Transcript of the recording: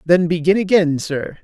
Then begin again, sir.